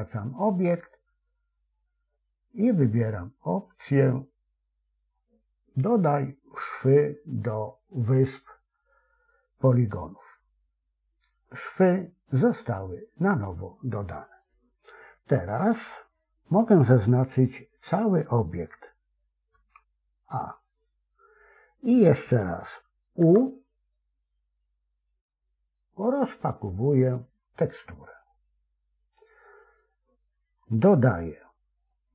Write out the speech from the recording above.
Wracam obiekt i wybieram opcję Dodaj szwy do wysp poligonów. Szwy zostały na nowo dodane. Teraz mogę zaznaczyć cały obiekt A. I jeszcze raz U rozpakowuję teksturę. Dodaję